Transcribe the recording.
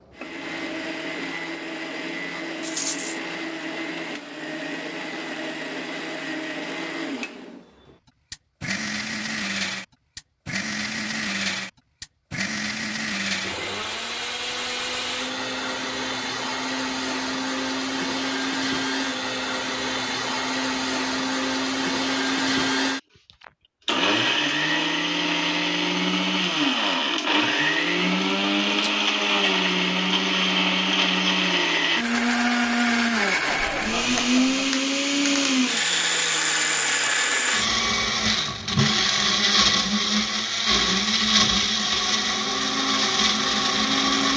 (no speech)